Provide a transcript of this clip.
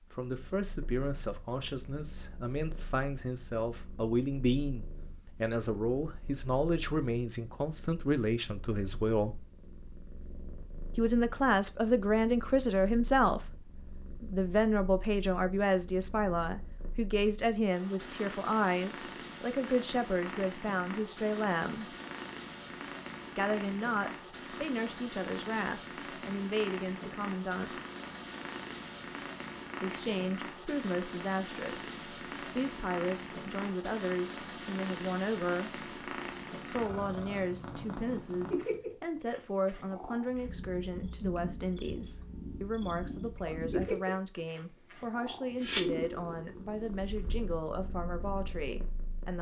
From the first appearance of consciousness, a man finds himself a willing being, and as a rule, his knowledge remains in constant relation to his will. He was in the clasp of the Grand Inquisitor himself, the venerable Pedro Arbuez de Espila, who gazed at him with tearful eyes, like a good shepherd who had found his stray lamb. Gathered in knots, they nursed each other's wrath, and inveighed against the commandant. The exchange proved most disastrous. These pirates, joined with others whom they had won over, stole Laudonniere's 2 pinnaces, and set forth on a plundering excursion to the West Indies. The remarks of the players at the round game were harshly intruded on by the measured jingle of Farmer Bawtree, and the